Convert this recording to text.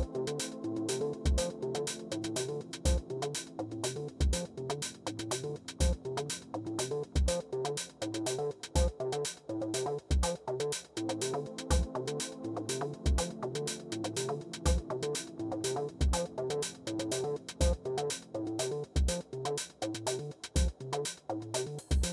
(no speech)